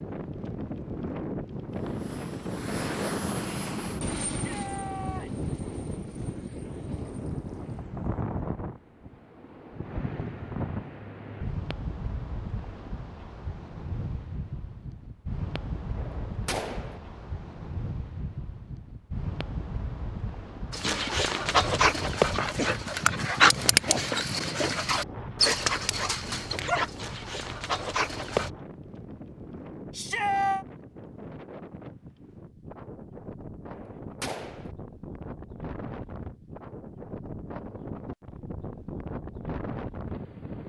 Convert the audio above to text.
(no speech)